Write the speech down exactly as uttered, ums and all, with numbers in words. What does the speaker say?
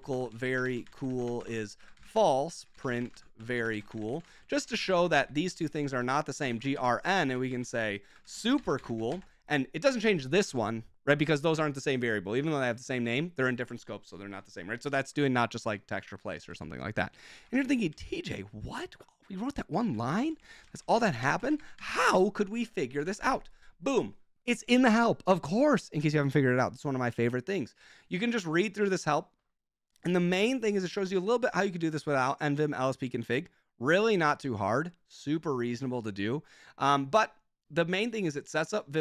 very cool is false, print very cool, just to show that these two things are not the same. G R N, and we can say super cool, and it doesn't change this one, right? Because those aren't the same variable. Even though they have the same name, they're in different scopes, so they're not the same, right? So that's doing not just like text replace or something like that. And you're thinking, T J, what? We wrote that one line? That's all that happened? How could we figure this out? Boom. It's in the help, of course, in case you haven't figured it out. It's one of my favorite things. You can just read through this help. And the main thing is it shows you a little bit how you can do this without N V I M L S P config. Really not too hard, super reasonable to do. Um, but the main thing is it sets up